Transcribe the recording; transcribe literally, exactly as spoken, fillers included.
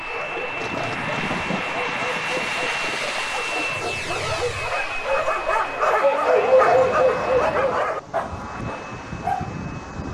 (no speech)